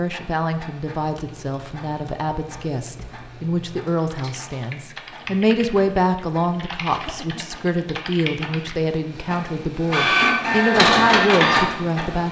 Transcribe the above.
The parish of Allington divides itself from that of Abbot's Guest, in which the Earl's house stands, and made his way back along the copse which skirted the field in which they had encountered the bull, into the high woods which were at the back